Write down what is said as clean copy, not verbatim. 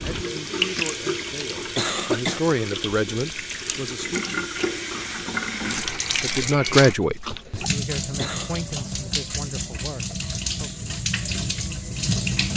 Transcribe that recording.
Edwin Theodore F. Dale, the historian of the regiment, was a student, but did not graduate. Eager to make acquaintance with this wonderful work.